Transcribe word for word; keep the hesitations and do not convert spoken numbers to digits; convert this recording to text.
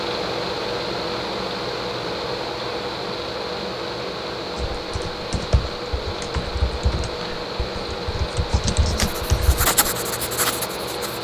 (no speech)